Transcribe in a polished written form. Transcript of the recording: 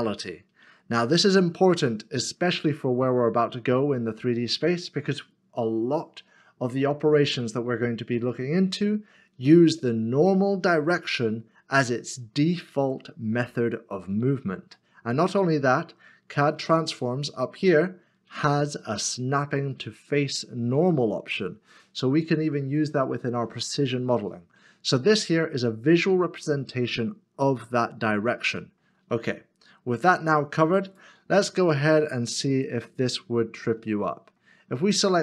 reality. Now, this is important, especially for where we're about to go in the 3D space, because a lot of the operations that we're going to be looking into use the normal direction as its default method of movement. And not only that, CAD Transforms up here has a snapping to face normal option. So we can even use that within our precision modeling. So this here is a visual representation of that direction. Okay, with that now covered, let's go ahead and see if this would trip you up. If we select